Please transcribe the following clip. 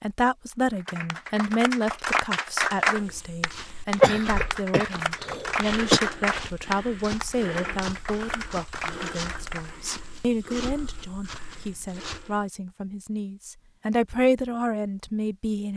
And that was that again, and men left the cuffs at Ringstave, and came back to their old home, and any shipwrecked or travel-worn sailor found board and welcome against woes. "Made a good end, John," he said, rising from his knees, "and I pray that our end may be in